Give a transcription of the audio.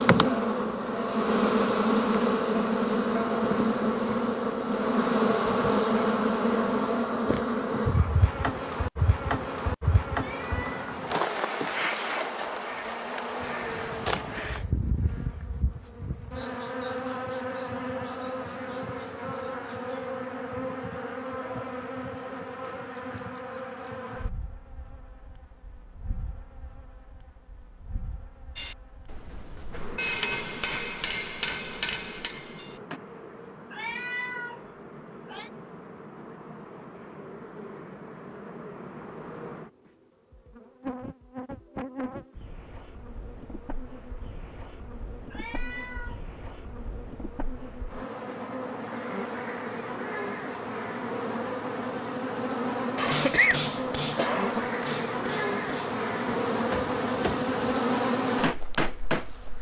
(no speech)